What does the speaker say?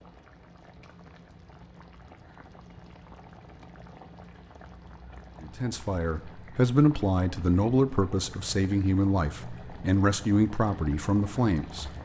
Intense fire has been applied to the nobler purpose of saving human life and rescuing property from the flames.